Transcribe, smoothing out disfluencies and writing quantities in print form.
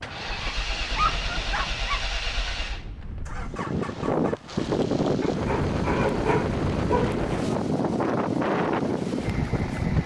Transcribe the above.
(no speech)